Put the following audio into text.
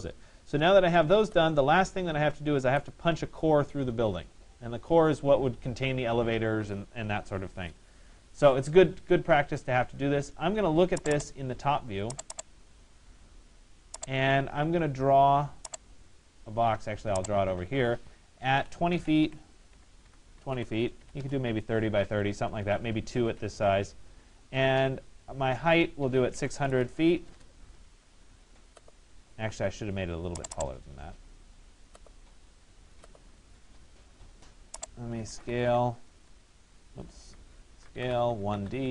it. So now that I have those done, the last thing that I have to do is I have to punch a core through the building. And the core is what would contain the elevators and that sort of thing. So it's good practice to have to do this. I'm going to look at this in the top view. And I'm going to draw a box. Actually, I'll draw it over here at 20 feet. 20 feet. You could do maybe 30 by 30, something like that. Maybe 2 at this size. And my height we'll do at 600 feet. Actually, I should have made it a little bit taller than that. Let me scale. Oops. Scale 1D.